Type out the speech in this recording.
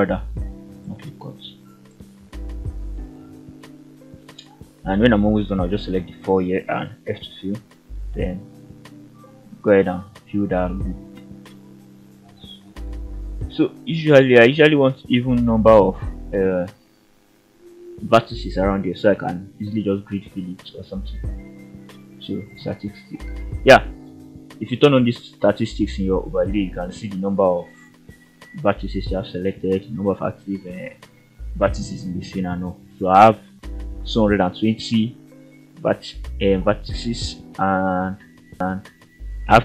not records. And when I'm always done, I'll just select the 4 here and F to fill, then go ahead and fill that loop. So I usually want even number of vertices around here, so I can easily just grid fill it or something. So statistics, yeah, if you turn on these statistics in your overlay, you can see the number of vertices you have selected, the number of active vertices in the scene and all. So I have 220 vertices and I have